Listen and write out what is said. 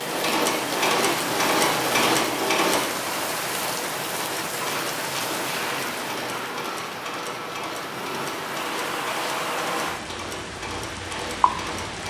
(no speech)